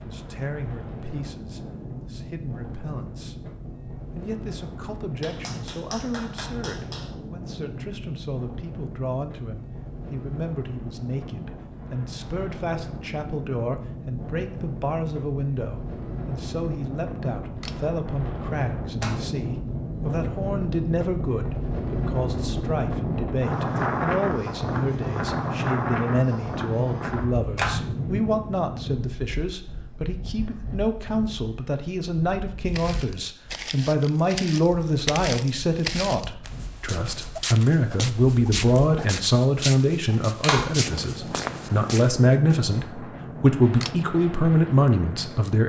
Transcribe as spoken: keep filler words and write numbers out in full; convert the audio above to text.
It's tearing her to pieces, this hidden repellence. And yet this occult objection is so utterly absurd. When Sir Tristram saw the people drawn to him, he remembered he was naked, and spurred fast the chapel door, and brake the bars of a window. And so he leapt out, and fell upon the crags and the sea. For that horn did never good, but caused strife and debate, and always in her days she had been an enemy to all true lovers. We wot not, said the fishers, but he keepeth no counsel but that he is a knight of King Arthur's, and by the mighty lord of this isle he setteth naught. Trust, America will be the broad and solid foundation of other edifices, not less magnificent, which will be equally permanent monuments of their